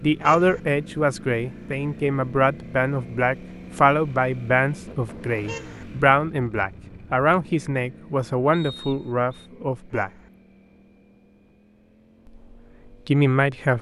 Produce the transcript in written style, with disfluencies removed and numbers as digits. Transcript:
The outer edge was gray, then came a broad band of black, followed by bands of gray, brown and black. Around his neck was a wonderful ruff of black. Jimmy might have